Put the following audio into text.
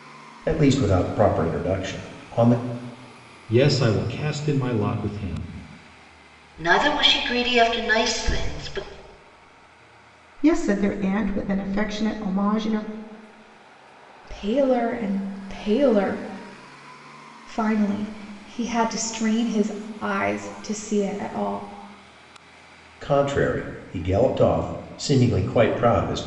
at least without proper introduction. Yes, I will cast in my lot with him. Neither was she greedy after nice things, but... Yes, said their aunt with an affectionate homage in her... Paler and paler. Finally, he had to strain his eyes to see it at all. Contrary, he galloped off, seemingly quite proud of his